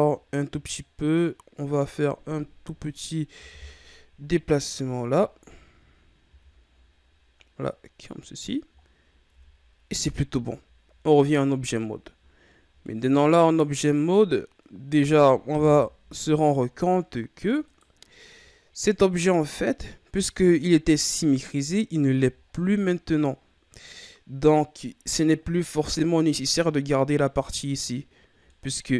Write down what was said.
Alors, un tout petit peu, on va faire un tout petit déplacement là. Voilà, comme ceci. Et c'est plutôt bon. On revient en objet mode. Maintenant là, en objet mode, déjà, on va se rendre compte que cet objet, en fait, puisqu'il était symétrisé, il ne l'est plus maintenant. Donc, ce n'est plus forcément nécessaire de garder la partie ici, puisque